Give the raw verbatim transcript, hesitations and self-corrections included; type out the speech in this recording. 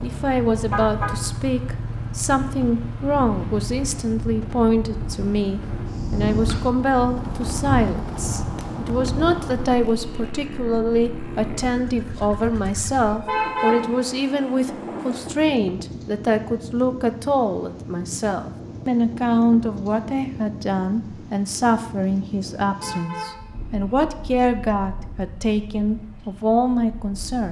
If I was about to speak, something wrong was instantly pointed to me, and I was compelled to silence. It was not that I was particularly attentive over myself, or it was even with constraint that I could look at all at myself. An account of what I had done and suffer in his absence, and what care God had taken of all my concerns.